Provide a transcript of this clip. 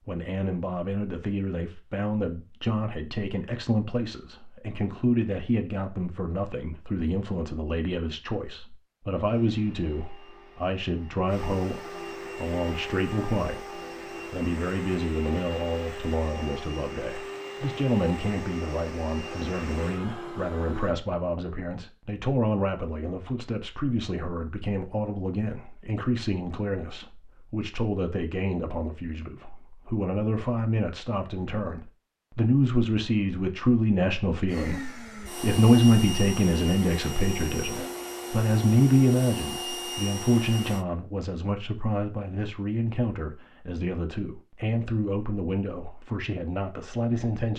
When Ann and Bob entered the theater, they found that John had taken excellent places and concluded that he had got them for nothing through the influence of the lady of his choice. But if I was you two, I should drive home along straight and quiet and be very busy with the mill all tomorrow, Mr. Loveday. This gentleman can't be the right one, observed the Marine, rather impressed by Bob's appearance. They tore on rapidly, and the footsteps previously heard became audible again, increasing in clearness, which told that they gained upon the fugitive, who in another 5 minutes stopped and turned. The news was received with truly national feeling, if noise might be taken as an index of patriotism. But as may be imagined, the unfortunate John was as much surprised by this re-encounter as the other two. Anne threw open the window, for she had not the slightest intention